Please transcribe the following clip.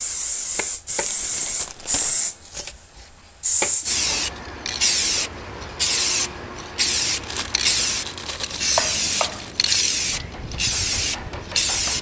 (no speech)